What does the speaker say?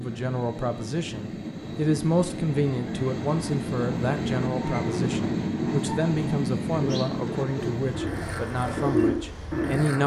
of a general proposition, it is most convenient to at once infer that general proposition, which then becomes a formula according to which, but not from which, any number